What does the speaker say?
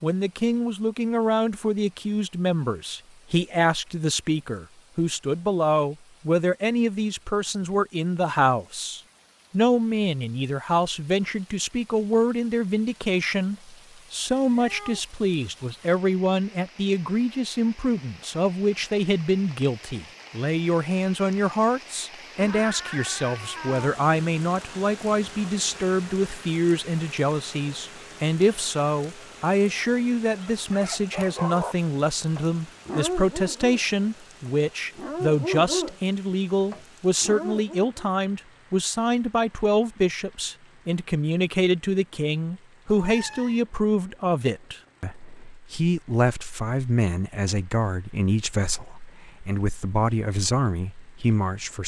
When the king was looking around for the accused members, he asked the speaker, who stood below, whether any of these persons were in the house. No man in either house ventured to speak a word in their vindication. So much displeased was everyone at the egregious imprudence of which they had been guilty. Lay your hands on your hearts, and ask yourselves whether I may not likewise be disturbed with fears and jealousies, and if so, I assure you that this message has nothing lessened them. This protestation, which, though just and legal, was certainly ill-timed, was signed by 12 bishops, and communicated to the king, who hastily approved of it. He left 5 men as a guard in each vessel, and with the body of his army he marched for